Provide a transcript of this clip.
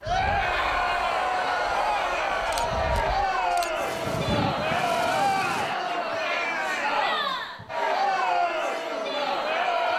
(no speech)